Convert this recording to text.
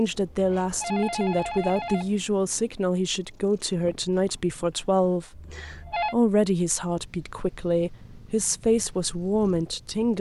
At their last meeting that without the usual signal he should go to her tonight before 12. Already his heart beat quickly. His face was warm and tingling.